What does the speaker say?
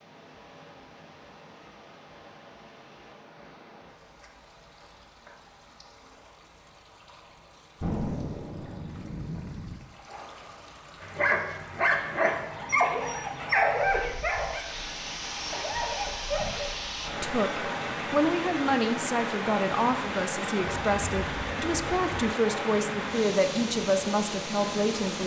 Took. When we had money, Cypher got it off of us, as he expressed it. It was Kraft who first voiced the fear that each of us must have held latently